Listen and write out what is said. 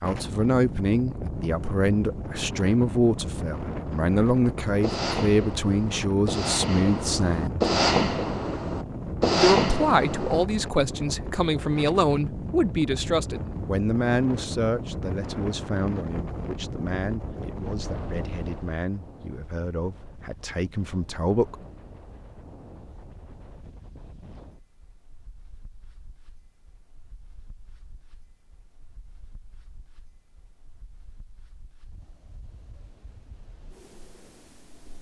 Out of an opening at the upper end, a stream of water fell and ran along the cave, clear between shores of smooth sand. The reply to all these questions, coming from me alone, would be distrusted. When the man was searched, the letter was found on him, which the man, it was that red-headed man you have heard of, had taken from Talbot.